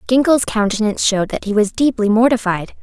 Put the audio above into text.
Ginkle's countenance showed that he was deeply mortified.